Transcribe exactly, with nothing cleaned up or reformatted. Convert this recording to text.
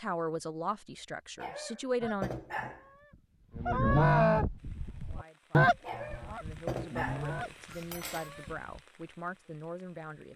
tower was a lofty structure situated on a wide platform on the hills above the river to the near side of the brow, which marked the northern boundary